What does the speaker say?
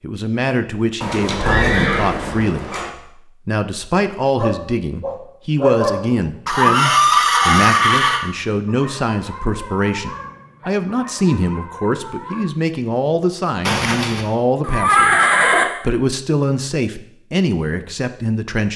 It was a matter to which he gave time and thought freely. Now, despite all his digging, he was again trim, immaculate, and showed no signs of perspiration. I have not seen him, of course, but he is making all the signs and using all the passwords. But it was still unsafe anywhere except in the trench.